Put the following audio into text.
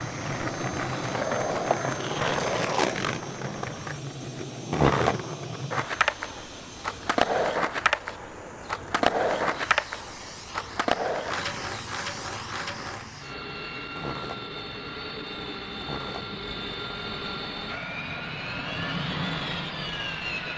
(no speech)